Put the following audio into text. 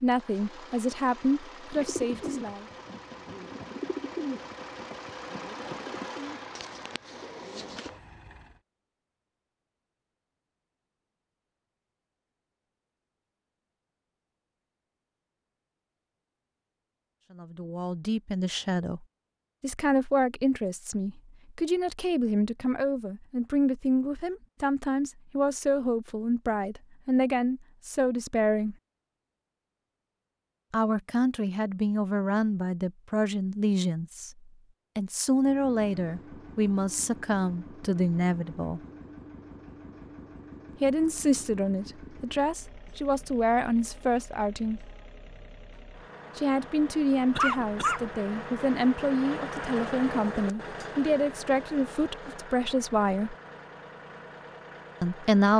Nothing, as it happened, could have saved his life. Of the wall deep in the shadow. This kind of work interests me. Could you not cable him to come over and bring the thing with him? Sometimes he was so hopeful and bright, and again so despairing. Our country had been overrun by the Prussian legions, and sooner or later we must succumb to the inevitable. He had insisted on it, the dress she was to wear on his first outing. She had been to the empty house that day with an employee of the telephone company, and they had extracted a foot of the precious wire. And now